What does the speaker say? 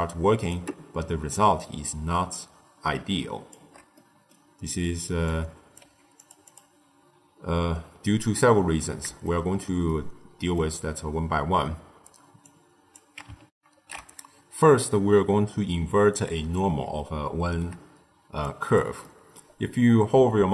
start working, but the result is not ideal. This is due to several reasons. We are going to deal with that one by one. First, we are going to invert a normal of one curve. If you hover your